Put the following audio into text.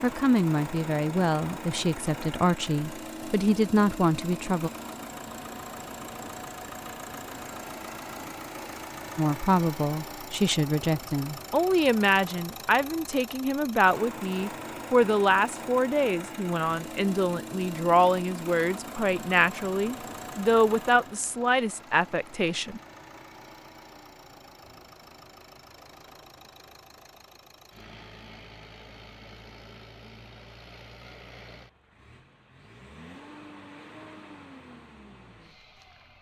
Her coming might be very well if she accepted Archie, but he did not want to be troubled. More probable, she should reject him. Only imagine, I've been taking him about with me for the last 4 days, he went on, indolently drawling his words quite naturally, though without the slightest affectation.